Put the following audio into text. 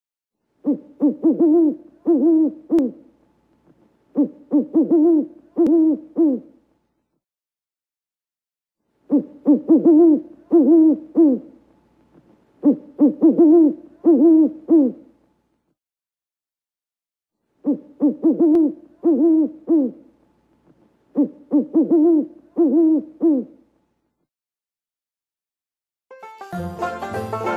(no speech)